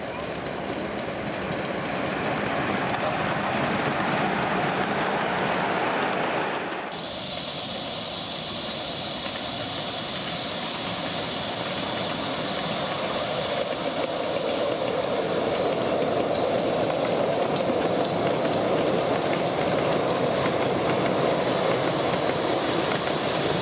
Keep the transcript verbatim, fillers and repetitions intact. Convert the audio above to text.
(no speech)